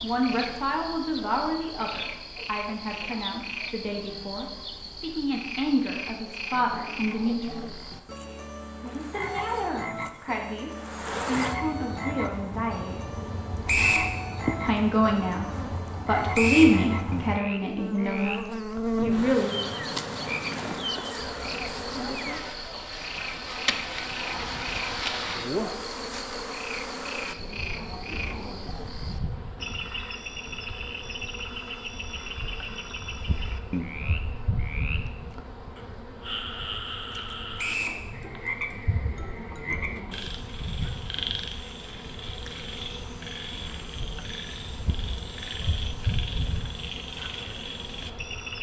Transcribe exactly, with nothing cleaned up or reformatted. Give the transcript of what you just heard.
One reptile will devour the other, Ivan had pronounced the day before, speaking in anger of his father and Dmitri. "What is the matter?" cried Lise, in a tone of real anxiety. "I am going now, but believe me, Katerina Ivanovna, you really..." What is it?